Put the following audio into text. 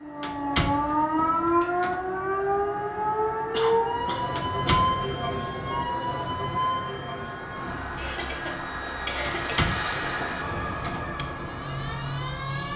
(no speech)